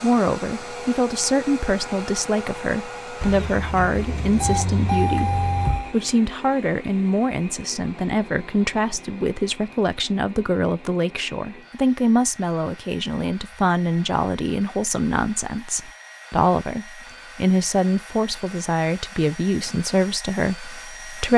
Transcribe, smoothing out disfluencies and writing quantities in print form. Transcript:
Moreover, he felt a certain personal dislike of her, and of her hard, insistent beauty, which seemed harder and more insistent than ever contrasted with his recollection of the girl of the lake shore. I think they must mellow occasionally into fun and jollity and wholesome nonsense. And Oliver, in his sudden forceful desire to be of use and service to her,